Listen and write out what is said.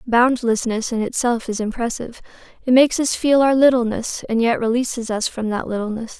Boundlessness in itself is impressive. It makes us feel our littleness, and yet releases us from that littleness.